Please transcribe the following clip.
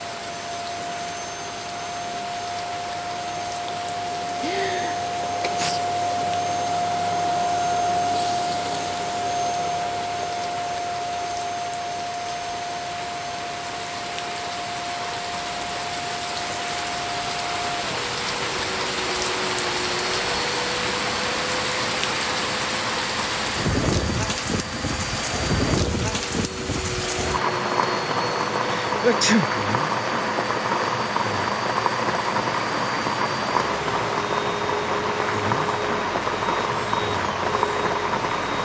(no speech)